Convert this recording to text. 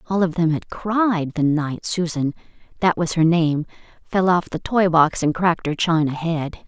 All of them had cried the night Susan, that was her name, fell off the toy box and cracked her china head.